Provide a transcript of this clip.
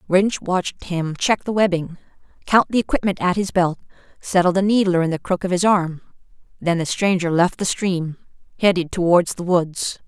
Wrench watched him check the webbing, count the equipment at his belt, settle the needler in the crook of his arm. Then the stranger left the stream, headed towards the woods.